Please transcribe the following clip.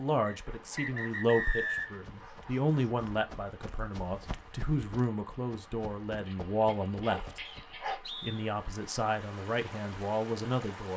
large but exceedingly low-pitched room, the only one let by the Kapernaumot, to whose room a closed door led in the wall on the left. In the opposite side, on the right-hand wall, was another door,